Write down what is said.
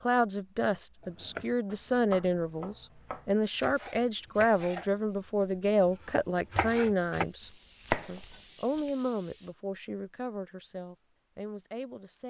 Clouds of dust obscured the sun at intervals, and the sharp-edged gravel driven before the gale cut like tiny knives. Only a moment before she recovered herself and was able to say